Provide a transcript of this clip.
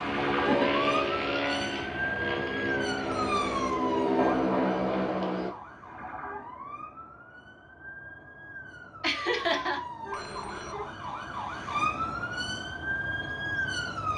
(no speech)